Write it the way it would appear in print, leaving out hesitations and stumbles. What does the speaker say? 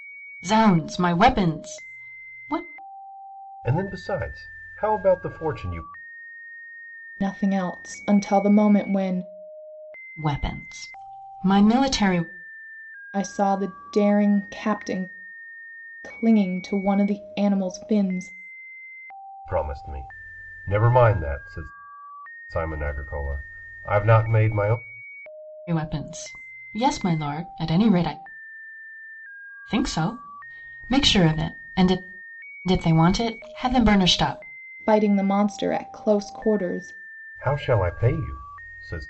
Zounds, my weapons! What? And then besides, how about the fortune you... Nothing else, until the moment when... Weapons. My military... I saw the daring captain clinging to one of the animal's fins. Promised me. Never mind that, said Simon Agricola. I've not made my own... Weapons. Yes, my lord, at any rate I think so. Make sure of it, and if they want it, have them burnished up. Fighting the monster at close quarters. How shall I pay you? Says